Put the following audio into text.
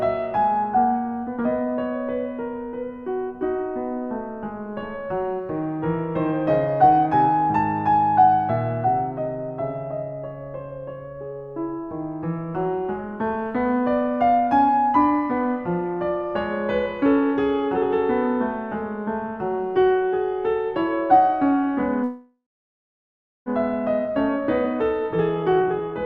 (no speech)